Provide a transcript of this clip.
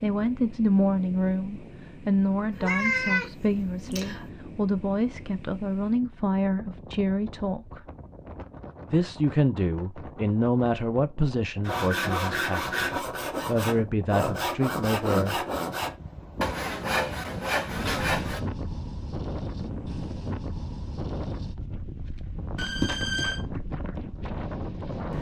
They went into the morning room, and Nora darned socks vigorously, while the boys kept up a running fire of cheery talk. This you can do in no matter what position fortune has cast, whether it be that of street labourer,